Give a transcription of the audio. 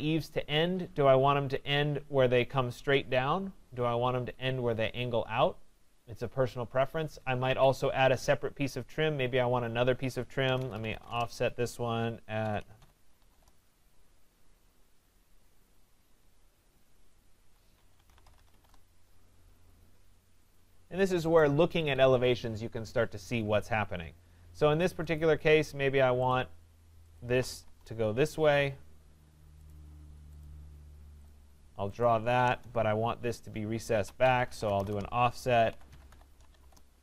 eaves to end? Do I want them to end where they come straight down? Do I want them to end where they angle out? It's a personal preference. I might also add a separate piece of trim. Maybe I want another piece of trim. Let me offset this one at 1. And this is where, looking at elevations, you can start to see what's happening. So in this particular case, maybe I want this to go this way. I'll draw that, but I want this to be recessed back, so I'll do an offset